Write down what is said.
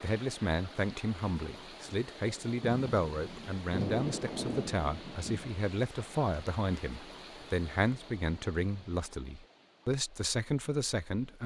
The headless man thanked him humbly, slid hastily down the bell rope and ran down the steps of the tower as if he had left a fire behind him. Then Hans began to ring lustily. First the second for the second,